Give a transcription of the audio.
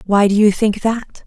Why do you think that?